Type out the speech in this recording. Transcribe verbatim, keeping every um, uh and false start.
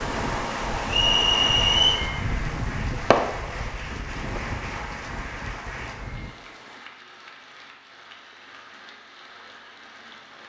(no speech)